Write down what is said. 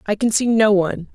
I can see no one.